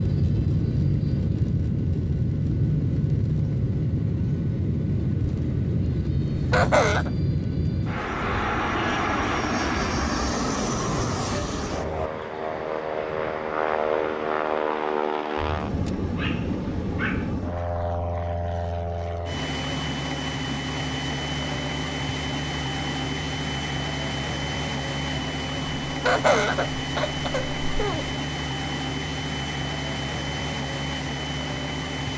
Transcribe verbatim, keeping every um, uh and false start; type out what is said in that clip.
(no speech)